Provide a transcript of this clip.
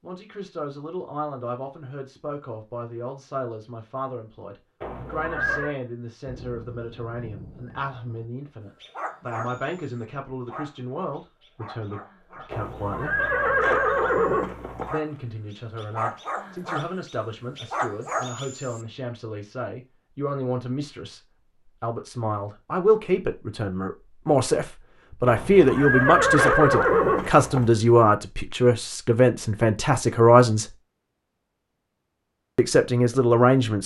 Monte Cristo is a little island I've often heard spoke of by the old sailors my father employed. A grain of sand in the centre of the Mediterranean, an atom in the infinite. They are my bankers in the capital of the Christian world, returned the Count quietly. Then, continued Chateau Renard, since you have an establishment, a steward, and a hotel in the Champs-Élysées, you only want a mistress. Albert smiled. I will keep it, returned Morcerf, but I fear that you'll be much disappointed, accustomed as you are to picturesque events and fantastic horizons, accepting his little arrangements